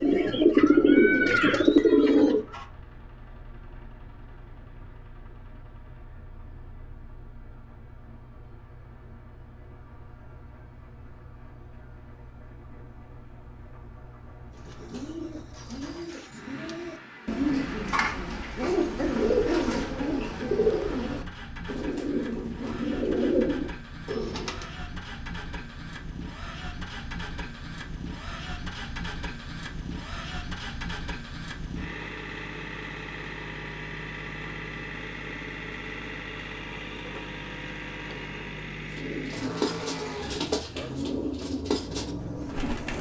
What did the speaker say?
(no speech)